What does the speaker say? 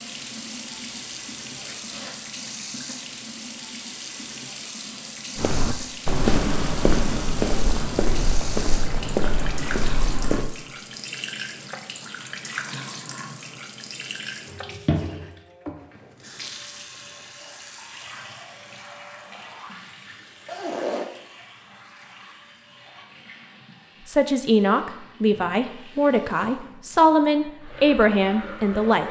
such as Enoch, Levi, Mordecai, Solomon, Abraham, and the like.